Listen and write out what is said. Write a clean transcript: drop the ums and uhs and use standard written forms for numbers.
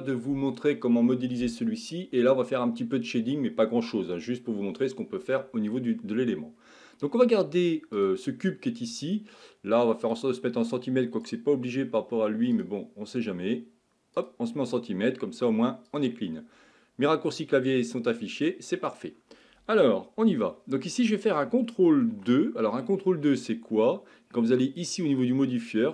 de vous montrer comment modéliser celui-ci. Et là, on va faire un petit peu de shading, mais pas grand-chose, hein, juste pour vous montrer ce qu'on peut faire au niveau de l'élément. Donc on va garder ce cube qui est ici. Là, on va faire en sorte de se mettre en centimètres, quoique c'est pas obligé par rapport à lui, mais bon, on sait jamais. Hop, on se met en centimètres, comme ça au moins on est clean. Mes raccourcis clavier sont affichés, c'est parfait. Alors, on y va. Donc ici, je vais faire un CTRL 2. Alors un CTRL 2, c'est quoi? Quand vous allez ici au niveau du modifieur,